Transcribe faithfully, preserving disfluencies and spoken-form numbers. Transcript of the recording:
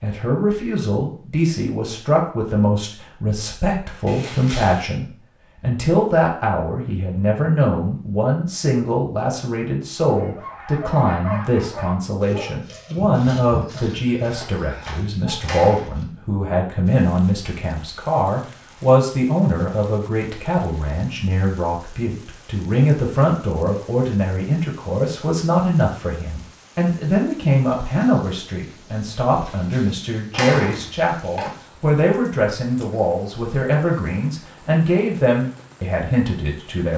At her refusal DC was struck with the most respectful compassion. Until that hour he had never known one single lacerated soul decline this consolation. One of the G S directors, Mister Baldwin, who had come in on Mister Camp's car, was the owner of a great cattle ranch near Rock Butte. To ring at the front door of ordinary intercourse was not enough for him. And then we came up Hanover Street and stopped under Mister Gerry's chapel, where they were dressing the walls with their evergreens, and gave them, they had hinted it to their